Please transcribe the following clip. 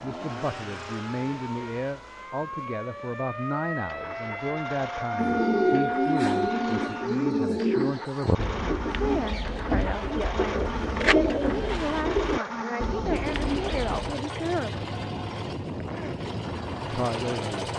Mr. Butterworth remained in the air altogether for about 9 hours, and during that time he flew with the ease and assurance of a sailor. Yeah, cried out the last one, and I think I ever did it all pretty sure. Carlos